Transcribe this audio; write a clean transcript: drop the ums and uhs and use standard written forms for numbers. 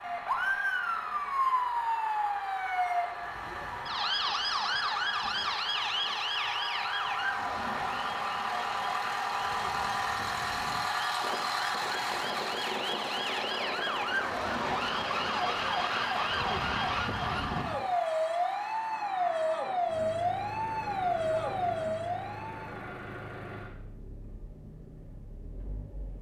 (no speech)